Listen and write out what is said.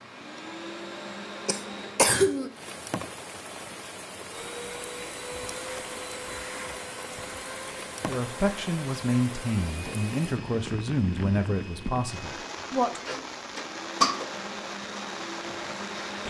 Their affection was maintained, and the intercourse resumed whenever it was possible. What?